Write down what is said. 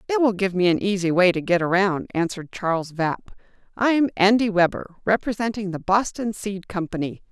"It will give me an easy way to get around," answered Charles Vapp. "I am Andy Weber, representing the Boston Seed Company.